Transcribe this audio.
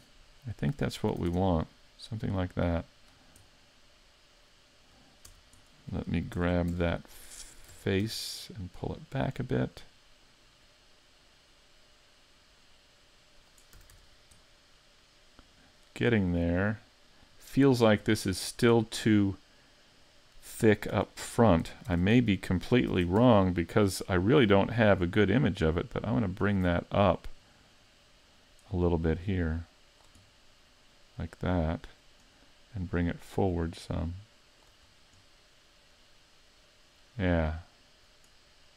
I think that's what we want. Something like that. Let me grab that face and pull it back a bit. Getting there. Feels like this is still too thick up front. I may be completely wrong because I really don't have a good image of it, but I'm going to bring that up a little bit here. Like that. And bring it forward some. Yeah.